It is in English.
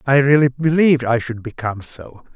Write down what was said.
I really believed I should become so.